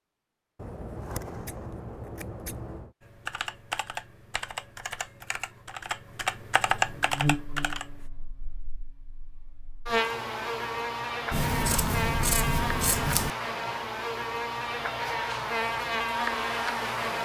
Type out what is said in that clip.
(no speech)